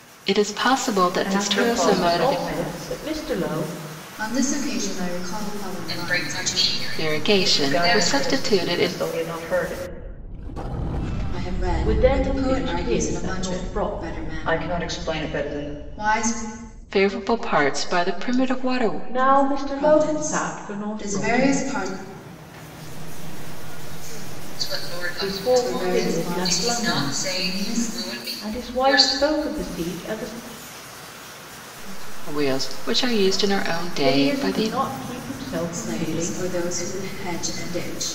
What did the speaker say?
It is possible that this tool is a mode of Mr. Lowe. On this occasion, I recall irrigation was substituted in. I have read. With the poet argues in a mantra, better man. I cannot explain it better than wise. Favorable parts by the primitive water. Now, Mr. Lowe has sat for North. There's various parts. His forefather is not saying and his wife spoke of the siege as wheels, which are used in our own day by the not keep himself slaves for those who hedge and ditch.